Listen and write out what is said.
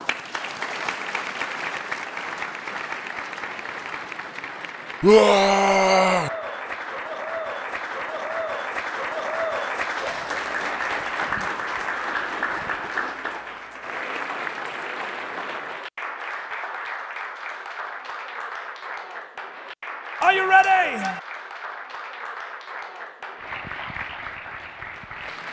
Are you ready?